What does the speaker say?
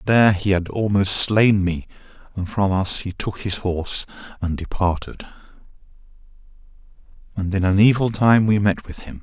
There he had almost slain me, and from us he took his horse and departed. And in an evil time we met with him,